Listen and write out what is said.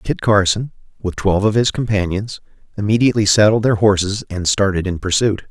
Kit Carson, with 12 of his companions, immediately saddled their horses and started in pursuit.